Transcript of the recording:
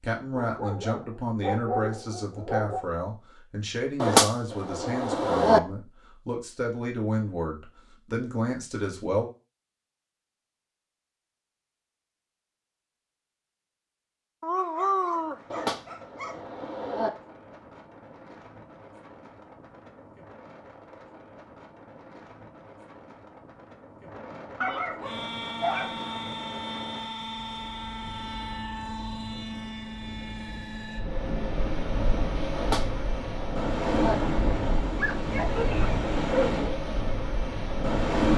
Captain Rattling jumped upon the inner braces of the taffrail, and shading his eyes with his hands for a moment, looked steadily to windward, then glanced at his well